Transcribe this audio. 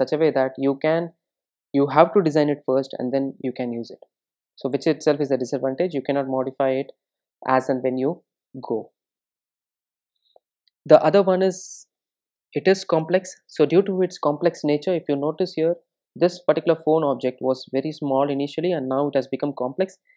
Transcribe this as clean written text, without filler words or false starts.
such a way that you have to design it first and then you can use it. So which itself is a disadvantage. You cannot modify it as and when you go. The other one is it is complex. So due to its complex nature, if you notice here, this particular phone object was very small initially and now it has become complex.